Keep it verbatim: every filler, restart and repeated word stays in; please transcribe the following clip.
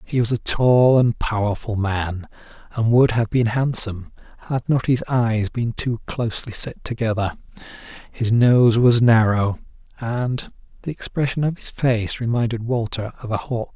He was a tall and powerful man, and would have been handsome had not his eyes been too closely set together. His nose was narrow, and the expression of his face reminded Walter of a hawk.